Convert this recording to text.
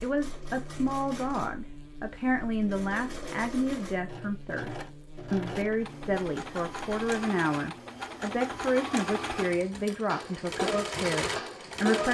It was a small dog, apparently in the last agony of death from thirst, and very steadily for a quarter of an hour, at the expiration of which period they dropped into a couple of chairs, and